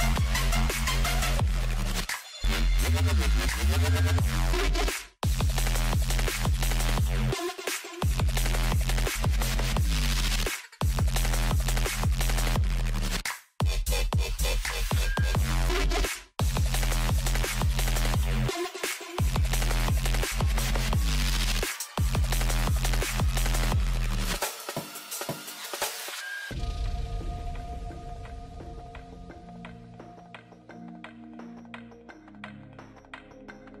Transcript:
(no speech)